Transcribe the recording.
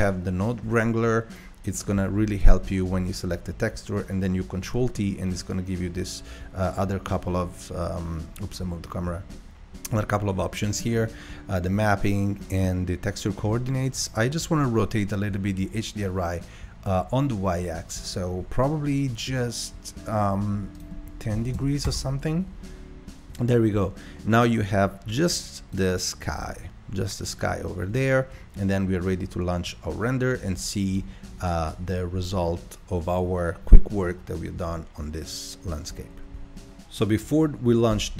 have the Node Wrangler. It's gonna really help you when you select a texture, and then you Control T, and it's gonna give you this other couple of oops, I moved the camera. A couple of options here, the mapping and the texture coordinates. I just want to rotate a little bit the HDRI on the y-axis, so probably just 10 degrees or something. There we go. Now you have just the sky over there, and then we are ready to launch our render and see the result of our quick work that we've done on this landscape. So before we launch